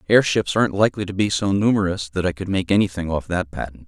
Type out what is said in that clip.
Airships aren't likely to be so numerous that I could make anything off that patent.